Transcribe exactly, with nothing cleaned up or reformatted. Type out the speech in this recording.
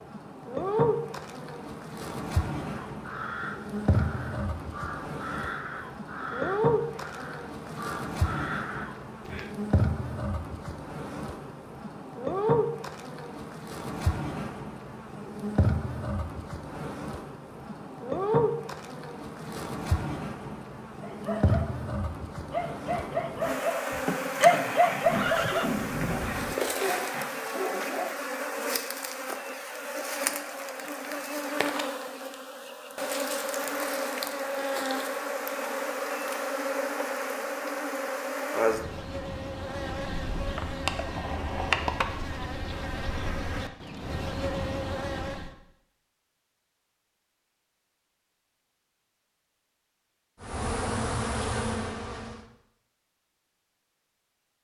(no speech)